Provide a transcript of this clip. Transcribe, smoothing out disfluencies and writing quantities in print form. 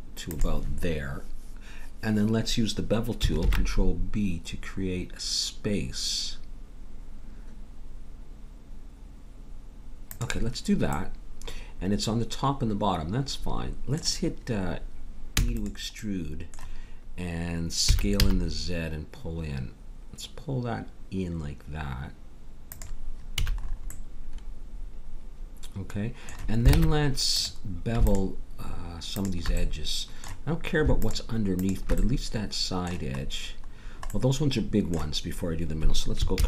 to about there. And then let's use the bevel tool, Control B, to create a space. Okay, let's do that. And it's on the top and the bottom, that's fine. Let's hit E to extrude and scale in the Z and pull in. Let's pull that in like that. Okay, and then let's bevel some of these edges. I don't care about what's underneath, but at least that side edge. Well, those ones are big ones before I do the middle. So let's go